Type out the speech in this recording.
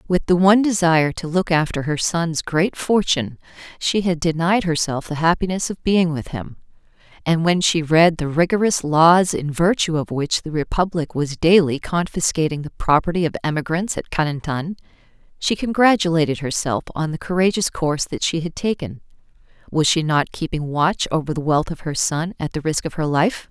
With the one desire to look after her son's great fortune, she had denied herself the happiness of being with him. And when she read the rigorous laws in virtue of which the Republic was daily confiscating the property of emigrants at Canantan, she congratulated herself on the courageous course that she had taken. Was she not keeping watch over the wealth of her son at the risk of her life?